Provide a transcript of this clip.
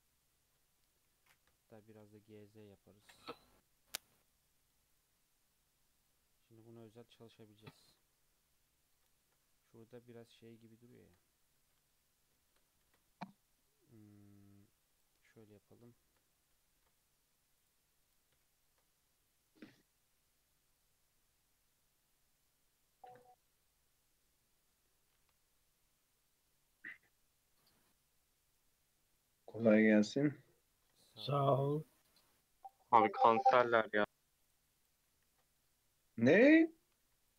Hatta biraz da GZ yaparız. Şimdi buna özel çalışabileceğiz. Şurada biraz şey gibi duruyor ya. Şöyle yapalım. Kolay gelsin. Sağ ol. Abi kanserler ya. Ne?